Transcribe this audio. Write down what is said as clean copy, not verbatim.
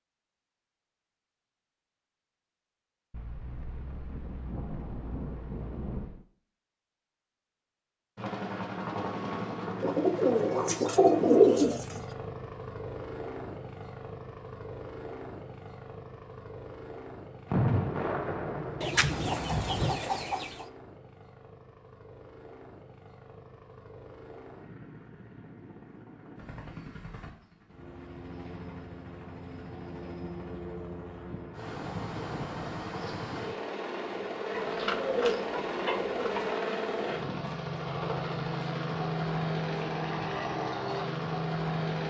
(no speech)